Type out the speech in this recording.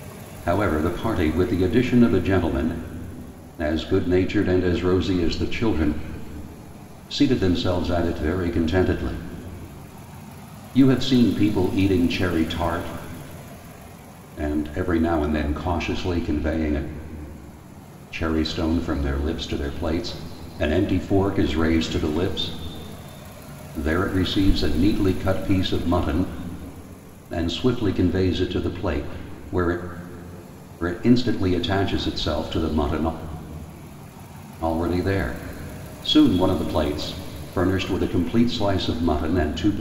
However, the party, with the addition of a gentleman, as good-natured and as rosy as the children, seated themselves at it very contentedly. You have seen people eating cherry tart, and every now and then cautiously conveying a cherry stone from their lips to their plates. An empty fork is raised to the lips. There it receives a neatly cut piece of mutton and swiftly conveys it to the plate, where it instantly attaches itself to the mutton already there. Soon one of the plates, furnished with a complete slice of mutton and 2